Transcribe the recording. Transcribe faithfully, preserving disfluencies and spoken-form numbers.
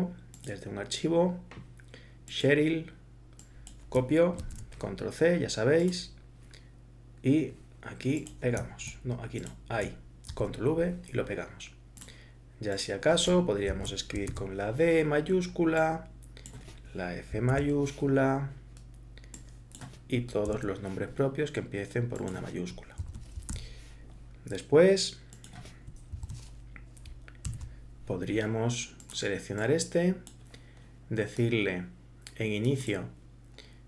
desde un archivo, Cheryl, copio, control C, ya sabéis, y aquí pegamos. No, aquí no, ahí, control V y lo pegamos. Ya si acaso podríamos escribir con la D mayúscula, la F mayúscula y todos los nombres propios que empiecen por una mayúscula. Después podríamos seleccionar este, decirle en inicio